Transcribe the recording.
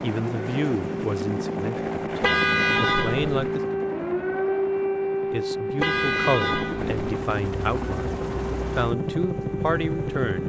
Even the view was insignificant. The plain like its beautiful color and defined outline found two party returned